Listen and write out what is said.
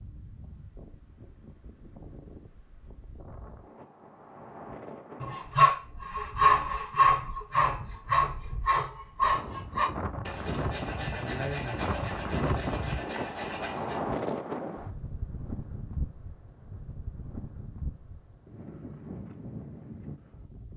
(no speech)